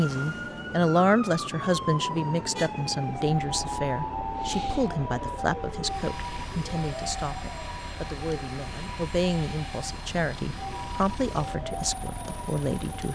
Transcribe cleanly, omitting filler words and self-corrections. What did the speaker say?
uneasy and alarmed lest her husband should be mixed up in some dangerous affair, she pulled him by the flap of his coat, intending to stop him, but the worthy man, obeying the impulse of charity, promptly offered to escort the poor lady to